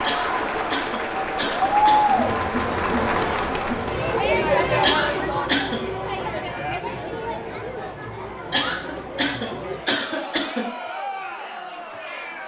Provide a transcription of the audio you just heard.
(no speech)